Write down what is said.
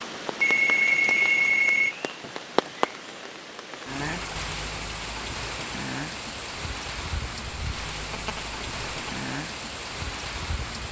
(no speech)